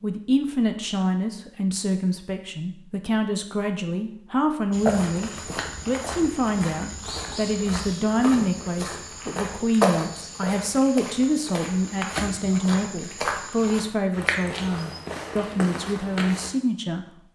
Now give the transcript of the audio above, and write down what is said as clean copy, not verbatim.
With infinite shyness and circumspection, the Countess gradually, half unwillingly, lets him find out that it is the diamond necklace that the Queen wants. I have sold it to the Sultan at Constantinople for his favourite sultan. Documents with her own signature